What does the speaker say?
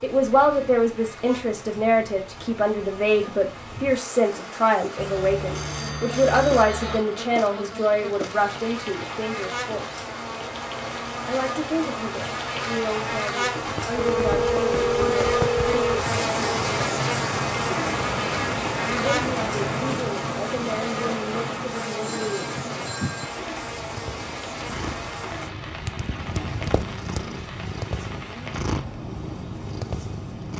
It was well that there was this interest of narrative to keep under the vague but fierce sense of triumph over Wakem, which would otherwise have been the channel his joy would have rushed into with dangerous force. I like to think of her there, the old garden, under the arcade of windows, and then he added eagerly, like a man who in the midst of a global news.